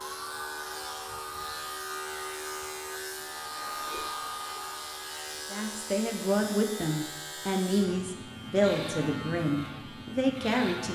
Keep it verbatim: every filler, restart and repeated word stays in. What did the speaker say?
Facts they had brought with them, and these, filled to the brim, they carried to